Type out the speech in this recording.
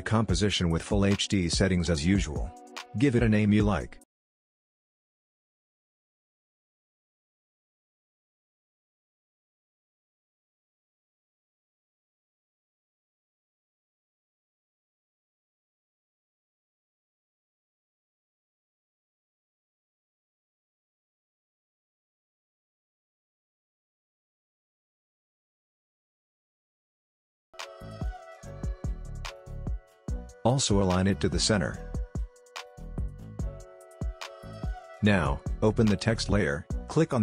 Composition with full HD settings as usual. Give it a name you like. Also align it to the center. Now, open the text layer, click on